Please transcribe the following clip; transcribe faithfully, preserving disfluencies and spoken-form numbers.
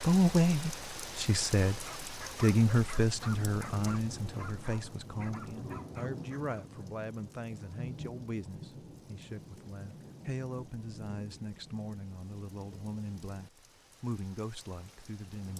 Go away, she said, digging her fist into her eyes until her face was calm again. Served you right for blabbing things that ain't your business, he shook with laughter. Hale opened his eyes next morning on the little old woman in black, moving ghost-like through the dimming